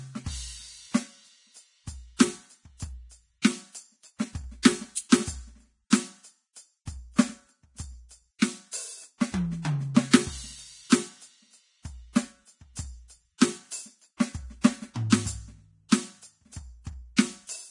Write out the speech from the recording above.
(no speech)